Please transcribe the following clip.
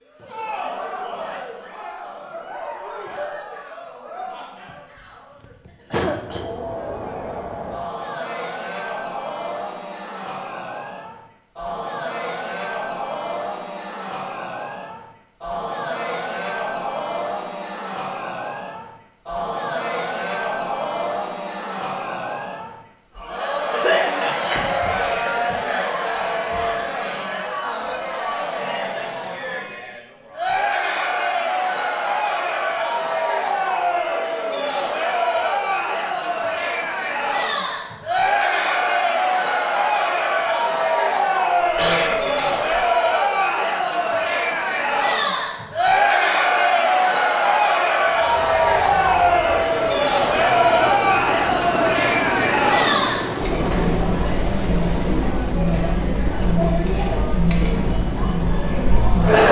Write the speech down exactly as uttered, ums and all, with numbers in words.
(no speech)